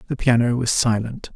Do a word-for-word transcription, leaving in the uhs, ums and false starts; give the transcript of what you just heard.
The piano was silent.